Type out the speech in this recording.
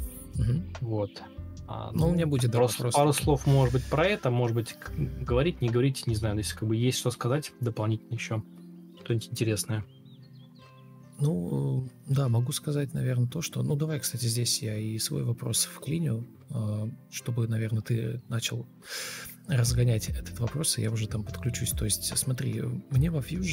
Вот. Ну, у меня будет пару слов, может быть, про это, может быть, говорить, не говорить, не знаю, если как бы есть что сказать дополнительно еще, что-нибудь интересное. Ну, да, могу сказать, наверное, то, что... Ну, давай, кстати, здесь я и свой вопрос вклиню, чтобы, наверное, ты начал разгонять этот вопрос, и я уже там подключусь. То есть, смотри, мне во Fusion